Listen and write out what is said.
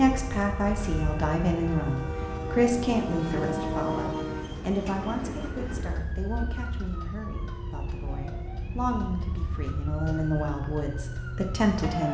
Next path I see, I'll dive in and run. Chris can't move, the rest follow. And if I once get a good start, they won't catch me in a hurry, thought the boy, longing to be free and alone in the wild woods that tempted him